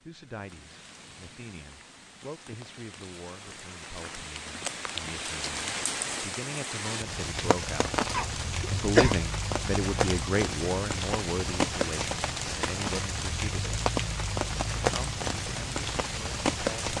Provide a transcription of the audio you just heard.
Thucydides, an Athenian, wrote the history of the war between the Peloponnesians and the Athenians, beginning at the moment that it broke out, believing that it would be a great war and more worthy of relation than any that had preceded it.